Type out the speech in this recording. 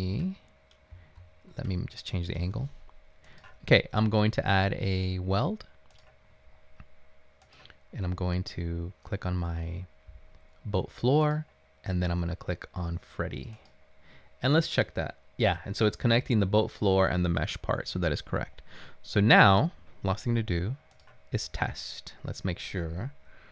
let me just change the angle. Okay, I'm going to add a weld, and I'm going to click on my boat floor, and then I'm going to click on Freddy. And let's check that. Yeah, and so it's connecting the boat floor and the mesh part, so that is correct. So now, last thing to do is test. Let's make sure